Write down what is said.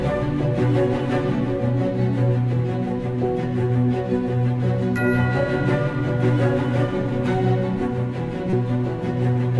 (no speech)